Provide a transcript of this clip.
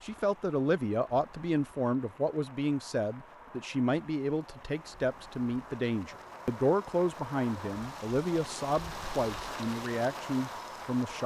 She felt that Olivia ought to be informed of what was being said, that she might be able to take steps to meet the danger. The door closed behind him. Olivia sobbed twice in reaction from the shock.